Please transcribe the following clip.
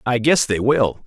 I guess they will.